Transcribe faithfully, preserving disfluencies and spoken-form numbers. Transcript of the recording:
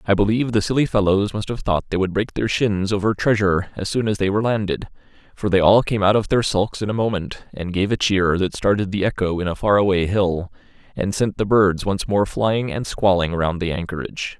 I believe the silly fellows must have thought they would break their shins over treasure as soon as they were landed, for they all came out of their sulks in a moment, and gave a cheer that started the echo in a faraway hill, and sent the birds once more flying and squalling round the anchorage.